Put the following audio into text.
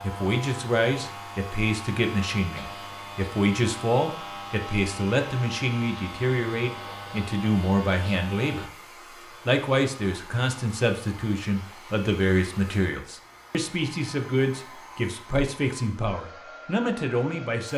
If wages rise, it pays to get machinery. If wages fall, it pays to let the machinery deteriorate and to do more by hand labor. Likewise, there is constant substitution of the various materials. This species of goods gives price-fixing power, limited only by